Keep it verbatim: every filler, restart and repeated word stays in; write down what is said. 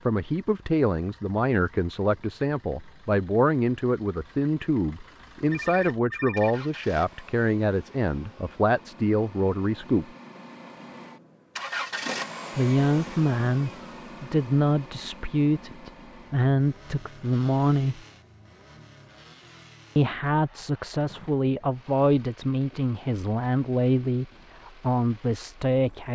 From a heap of tailings, the miner can select a sample by boring into it with a thin tube, inside of which revolves a shaft carrying at its end a flat steel rotary scoop. The young man did not dispute it and took the money. He had successfully avoided meeting his landlady on the staircase.